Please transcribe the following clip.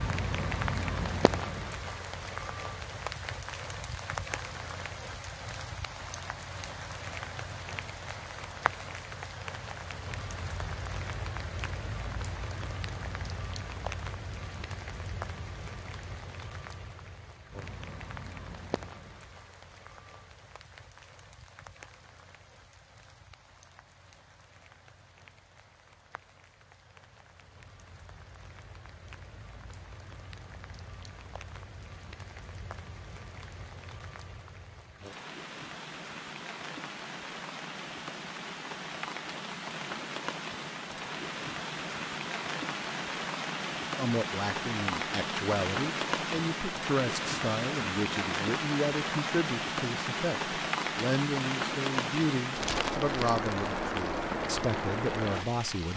Somewhat lacking in actuality, and the picturesque style in which it is written rather contributes to this effect, lending the story beauty, but robbing it of truth. Expected that Laura Bassi would